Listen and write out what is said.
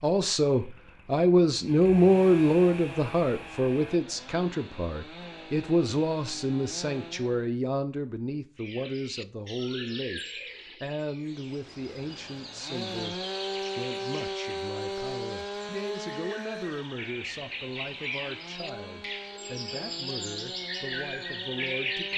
Also, I was no more Lord of the Heart, for with its counterpart, it was lost in the sanctuary yonder beneath the waters of the holy lake, and with the ancient symbol went much of my power. Days ago another murder sought the life of our child, and that murderer the wife of the Lord to